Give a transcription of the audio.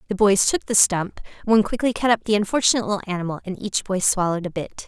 The boys took the stump. One quickly cut up the unfortunate little animal, and each boy swallowed a bit.